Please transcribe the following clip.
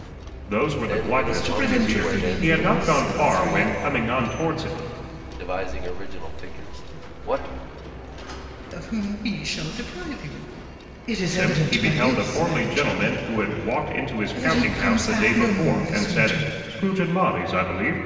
Those were the quietest figures. He had not gone far when coming on towards him. Devising original figures. What? Of whom we shall deprive you. It is evident he beheld a portly gentleman who had walked into his counting house the day before and said, "Scrooge and Marley's, I believe."